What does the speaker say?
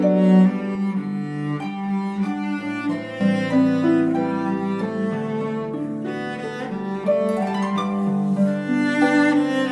(no speech)